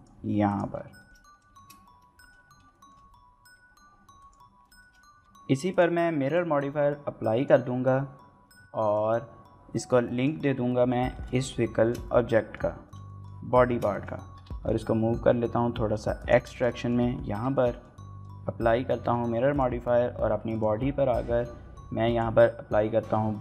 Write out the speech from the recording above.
यहाँ पर। इसी पर मैं मिरर मॉडिफायर अप्लाई कर दूँगा और इसको लिंक दे दूँगा मैं इस व्हीकल ऑब्जेक्ट का, बॉडी पार्ट का, और इसको मूव कर लेता हूँ थोड़ा सा एक्सट्रैक्शन में। यहाँ पर अप्लाई करता हूँ मिरर मॉडिफायर और अपनी बॉडी पर आकर मैं यहाँ पर अप्लाई करता हूँ